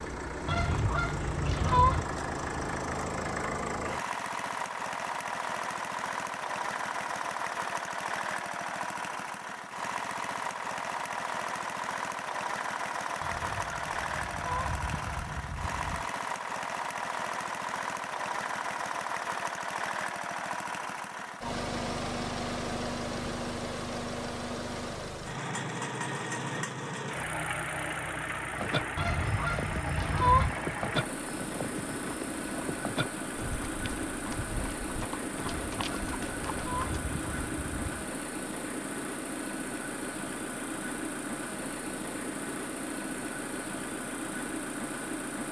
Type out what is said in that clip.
(no speech)